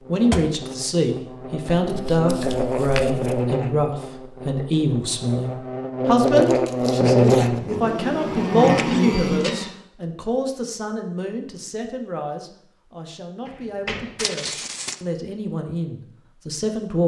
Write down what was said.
When he reached the sea, he found it dark, grey and rough and evil smelling. "Husband," she said, "if I cannot be Lord of the universe and cause the sun and moon to set and rise, I shall not be able to bear it. Let anyone in. The 7 dwarfs